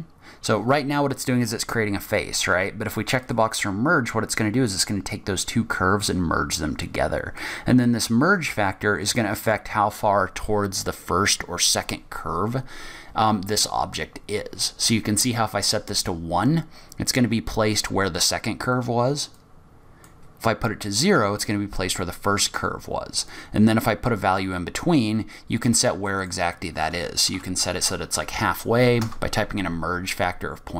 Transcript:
So right now what it's doing is it's creating a face, right? But if we check the box for merge, what it's going to do is it's going to take those two curves and merge them together. And then this merge factor is going to affect how far towards the first or second curve this object is. So you can see how if I set this to 1, it's going to be placed where the second curve was. If I put it to 0, it's going to be placed where the first curve was. And then if I put a value in between, you can set where exactly that is. So you can set it so that it's like halfway by typing in a merge factor of 0.5.